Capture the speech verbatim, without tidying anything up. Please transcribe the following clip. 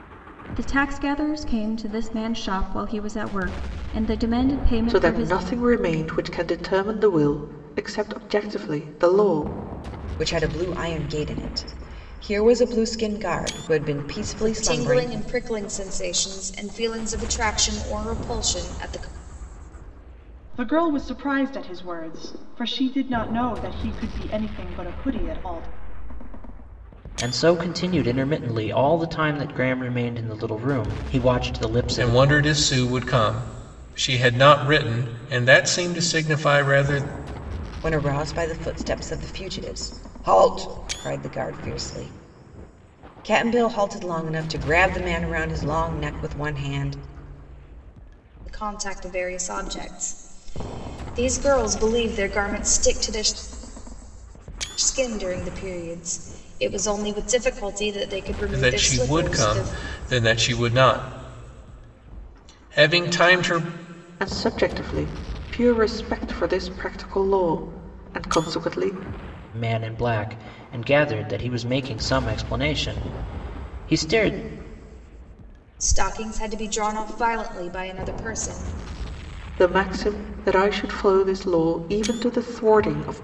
The tax gatherers came to this man's shop while he was at work, and they demanded payment. So that nothing remained which can determine the will, except objectively the law, which had a blue iron gate in it. Here was a blue-skinned guard who had been peacefully slumbering. Tingling and prickling sensations and feelings of attraction or repulsion at the... The girl was surprised at his words, for she did not know that he could be anything but a hoodie at all. And so continued intermittently all the time that Graham remained in the little room. He watched the lips and wondered if Sue would come. She had not written, and that seemed to signify rather... When aroused by the footsteps of the fugitives, "Halt!" cried the guard fiercely. Captain Bill halted long enough to grab the man around his long neck with one hand. The contact of various objects. These girls believe their garments stick to their skin during the periods. It was only with difficulty that they could remove that their she would come, the... then that she would not. Having timed her... And subjectively, pure respect for this practical law, and consequently... Man in black, and gathered that he was making some explanation. He stared... Stockings had to be drawn off violently by another person. The maxim that I should follow this law even to the thwarting of